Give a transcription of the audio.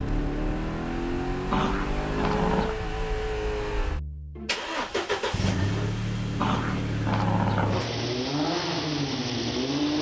(no speech)